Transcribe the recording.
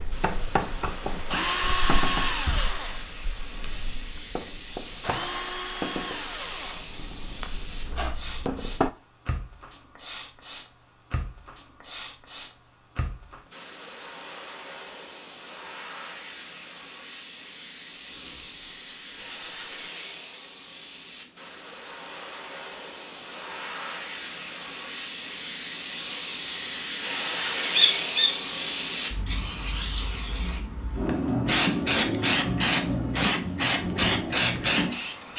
(no speech)